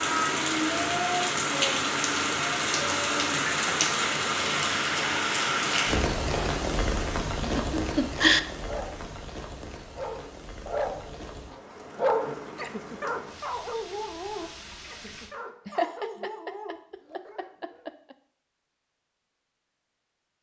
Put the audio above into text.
(no speech)